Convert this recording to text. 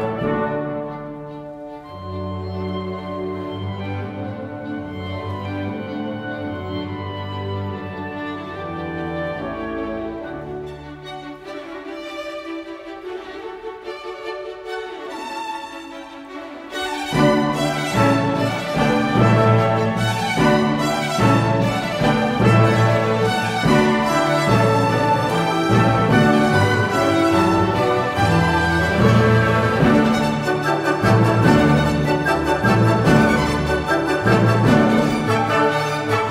(no speech)